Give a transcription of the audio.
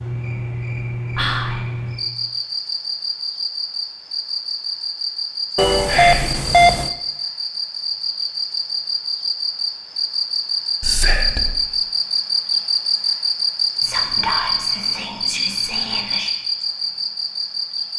Sometimes the things you see in the